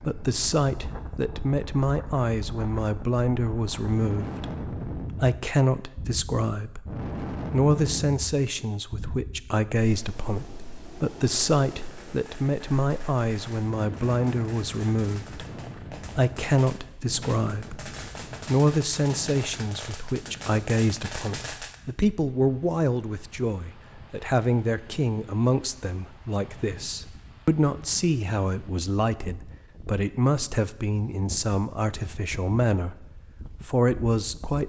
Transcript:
But the sight that met my eyes when my blinder was removed, I cannot describe, nor the sensations with which I gazed upon it. But the sight that met my eyes when my blinder was removed, I cannot describe, nor the sensations with which I gazed upon it. The people were wild with joy at having their king amongst them like this. I could not see how it was lighted, but it must have been in some artificial manner, for it was quite